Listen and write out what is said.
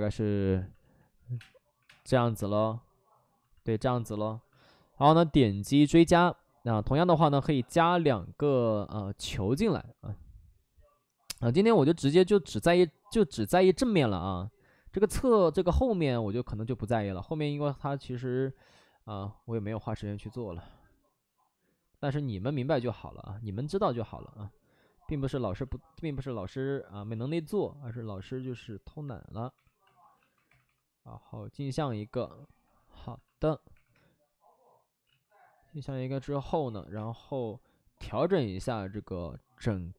大概是这样子咯，对，这样子咯。然后呢，点击追加，那同样的话呢，可以加2个球进来今天我就直接只在意正面了啊，这个后面我就可能就不在意了，后面因为它其实我也没有花时间去做了，但是你们明白就好了啊，你们知道就好了啊。并不是老师没能力做，而是老师就是偷懒了。然后镜像一个，好的，镜像一个之后呢，然后调整一下这个整